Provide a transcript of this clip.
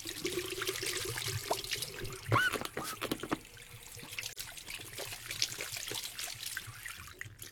(no speech)